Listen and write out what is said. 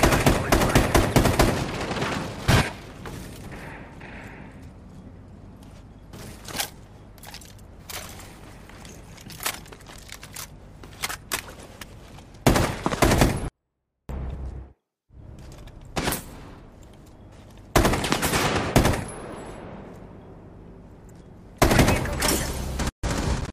(no speech)